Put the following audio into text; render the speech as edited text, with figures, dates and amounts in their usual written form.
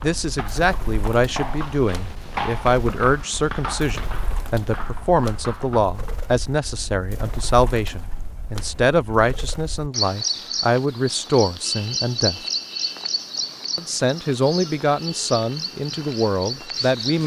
This is exactly what I should be doing if I would urge circumcision and the performance of the law as necessary unto salvation. Instead of righteousness and life, I would restore sin and death. God sent his only begotten Son into the world that we